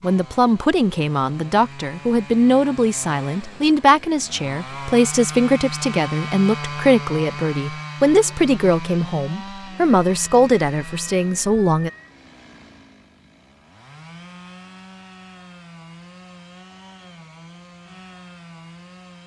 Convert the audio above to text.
When the plum pudding came on, the doctor, who had been notably silent, leaned back in his chair, placed his fingertips together, and looked critically at Bertie. When this pretty girl came home, her mother scolded at her for staying so long at